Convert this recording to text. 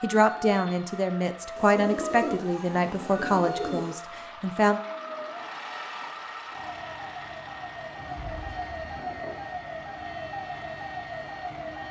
He dropped down into their midst quite unexpectedly the night before college closed, and found